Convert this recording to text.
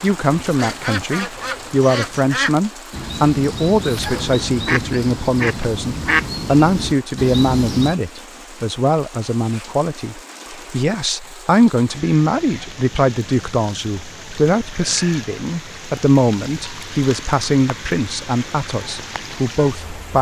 You come from that country, you are a Frenchman, and the orders which I see glittering upon your person announce you to be a man of merit, as well as a man of quality. Yes, I'm going to be married, replied the Duc d'Anjou, without perceiving, at the moment, he was passing the Prince and Athos, who both